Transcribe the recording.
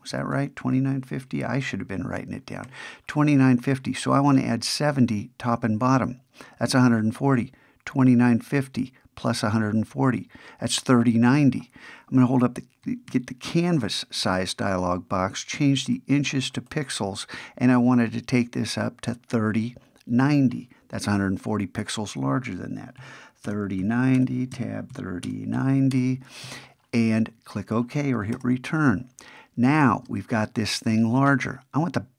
Was that right? 2950? I should have been writing it down. 2950. So I want to add 70 top and bottom. That's 140. 2950 plus 140. That's 3090. I'm going to hold up get the canvas size dialog box, change the inches to pixels, and I wanted to take this up to 3090. That's 140 pixels larger than that. 3090, tab 3090, and click OK or hit return. Now we've got this thing larger. I want the